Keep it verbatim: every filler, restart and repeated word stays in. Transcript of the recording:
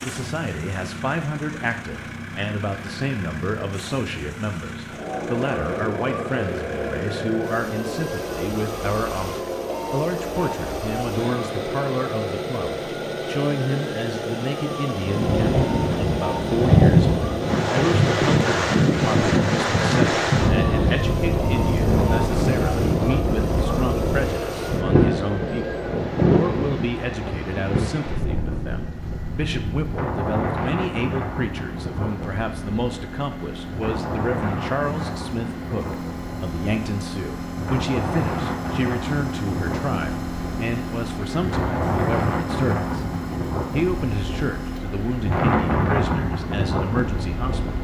The Society has five hundred active and about the same number of associate members. The latter are white friends of the race who are in sympathy with our author. A large portrait of him adorns the parlor of the club, showing him as the naked Indian captain of about four years old. I wish to comfort his populace and an educated Indian will necessarily meet with strong prejudice among his own people, or will be educated out of sympathy with them. Bishop Whipple developed many able preachers, of whom perhaps the most accomplished was the Reverend Charles Smith Cook of the Yankton Sioux. When she had finished, she returned to her tribe, and was for some time in government service. He opened his church to the wounded Indian prisoners as an emergency hospital.